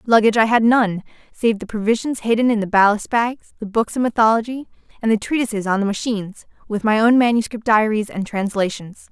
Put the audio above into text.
Luggage I had none, save the provisions hidden in the ballast bags, the books of mythology, and the treatises on the machines, with my own manuscript diaries and translations.